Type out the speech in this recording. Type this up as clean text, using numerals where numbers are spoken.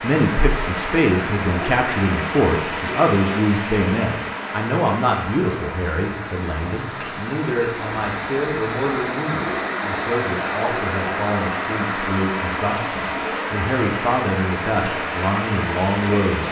Many picks and spades have been captured in the fort, and others used bayonets. "I know I'm not beautiful, Harry," said Langdon. "Neither am I killed or mortally wounded." The soldiers also had fallen asleep, blue, exhaustion. When Harry saw them in the dusk, lying in long rows,